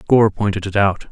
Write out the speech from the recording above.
Gore pointed it out.